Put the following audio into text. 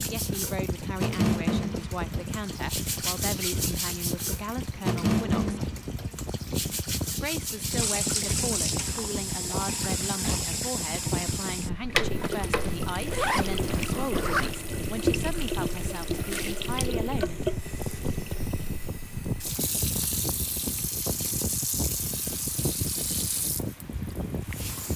Getty rode with Harry Anguish and his wife the Countess, while Beverly's companion was the gallant Colonel Quinnox. Grace was still where she had fallen, cooling a large red lump on her forehead by applying her handkerchief first to the ice and then to the swollen place, when she suddenly felt herself to be entirely alone.